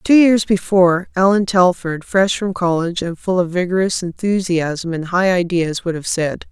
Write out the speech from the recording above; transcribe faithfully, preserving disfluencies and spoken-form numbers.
Two years before, Ellen Telford, fresh from college and full of vigorous enthusiasm and high ideas, would have said,